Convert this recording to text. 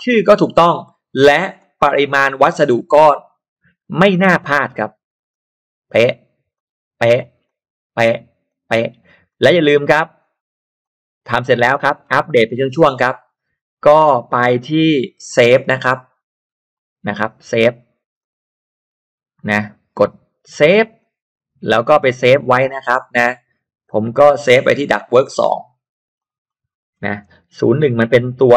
ชื่อก็ถูกต้องและปริมาณวัสดุก็ไม่น่าพลาดครับเป๊ะเป๊ะเป๊ะเป๊ะและอย่าลืมครับทำเสร็จแล้วครับอัปเดตเป็นช่วงๆครับก็ไปที่เซฟนะครับเซฟนะกดเซฟแล้วก็ไปเซฟไว้นะครับนะผมก็เซฟไปที่ Ductwork 2นะ01มันเป็นตัว